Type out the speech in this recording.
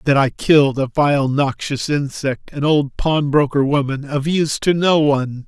that I killed a vile noxious insect, an old pawnbroker woman of use to no one.